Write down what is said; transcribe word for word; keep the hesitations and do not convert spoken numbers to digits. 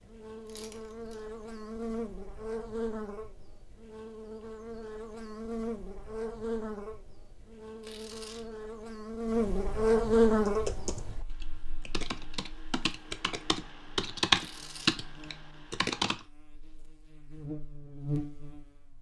(no speech)